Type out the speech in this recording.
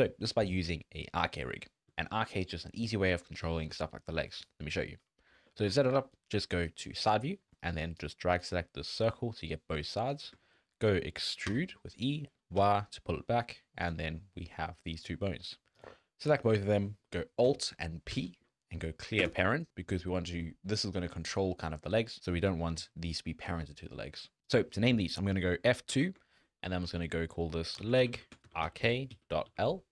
So this is by using a RK rig. And RK is just an easy way of controlling stuff like the legs. Let me show you. So to set it up, just go to side view and then just drag select the circle so you get both sides. Go extrude with E, Y to pull it back, and then we have these two bones. Select both of them, go Alt and P and go clear parent, because we want to, this is going to control kind of the legs. So we don't want these to be parented to the legs. So to name these, I'm going to go F2 and then I'm just going to go call this leg RK.L.